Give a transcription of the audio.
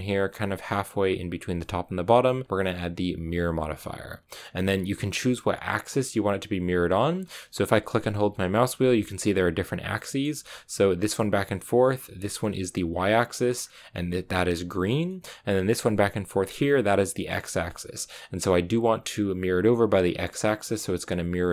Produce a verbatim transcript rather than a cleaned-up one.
Here, kind of halfway in between the top and the bottom, we're going to add the mirror modifier. And then you can choose what axis you want it to be mirrored on. So if I click and hold my mouse wheel, you can see there are different axes. So this one back and forth, this one is the y-axis, and that that is green. And then this one back and forth here, that is the x-axis. And so I do want to mirror it over by the x-axis, so it's going to mirror